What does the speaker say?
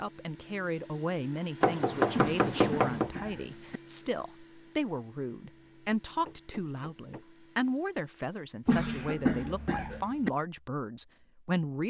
up and carried away many things which made the shore untidy, still they were rude, and talked too loudly, and wore their feathers in such a way that they looked like fine large birds, when really